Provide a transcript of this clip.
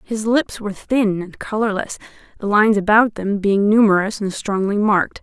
His lips were thin and colorless, the lines about them being numerous and strongly marked.